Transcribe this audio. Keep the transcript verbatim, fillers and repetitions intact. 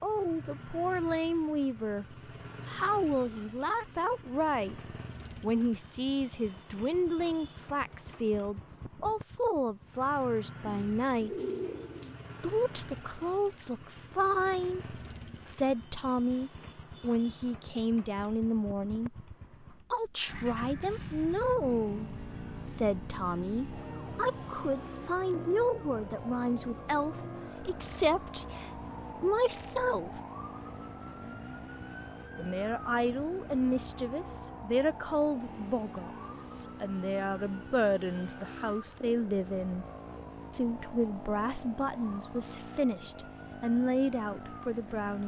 Oh, the poor lame weaver! How will he laugh outright when he sees his dwindling flax field all full of flowers by night!" "Don't the clothes look fine?" said Tommy, when he came down in the morning. "I'll try them." "No," said Tommy, "I could find no word that rhymes with elf except myself." "When they are idle and mischievous they are called boggarts, and they are a burden to the house they live in." The suit with brass buttons was finished and laid out for the brownie.